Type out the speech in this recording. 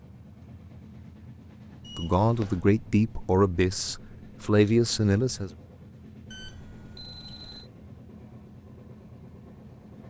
The god of the great deep or abyss, Flavius Anilus has